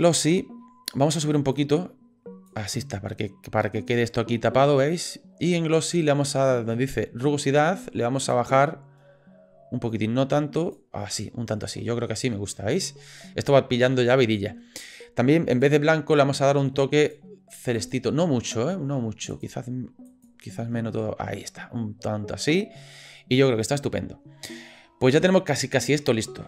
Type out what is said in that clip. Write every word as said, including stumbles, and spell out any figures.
Glossy. Vamos a subir un poquito. Así está, para que, para que quede esto aquí tapado, ¿veis? Y en Glossy le vamos a, donde dice rugosidad, le vamos a bajar un poquitín, no tanto, así, un tanto así. Yo creo que así me gusta, ¿veis? Esto va pillando ya vidilla. También, en vez de blanco, le vamos a dar un toque celestito. No mucho, ¿eh? No mucho. Quizás, quizás menos todo. Ahí está, un tanto así. Y yo creo que está estupendo. Pues ya tenemos casi, casi esto listo.